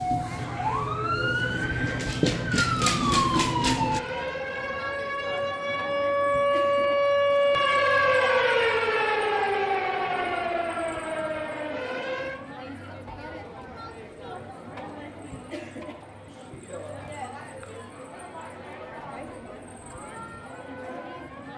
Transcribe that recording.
(no speech)